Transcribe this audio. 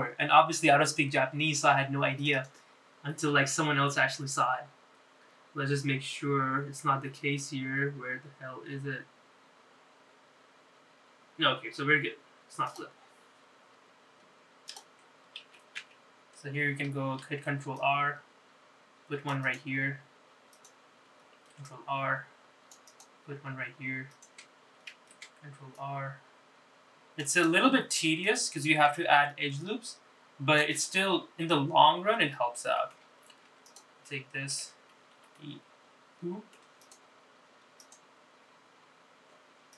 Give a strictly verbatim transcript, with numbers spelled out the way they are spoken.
And obviously I don't speak Japanese, so I had no idea until like someone else actually saw it. Let's just make sure it's not the case here. Where the hell is it? No, okay, so we're good. It's not flipped. So here you can go hit Control R, put one right here. Control R, put one right here. Control R. It's a little bit tedious because you have to add edge loops, but it's still, in the long run, it helps out. Take this, E, oop.